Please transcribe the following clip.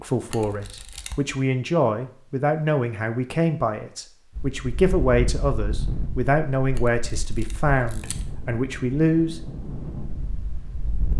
for it, which we enjoy without knowing how we came by it, which we give away to others without knowing where 'tis to be found, and which we lose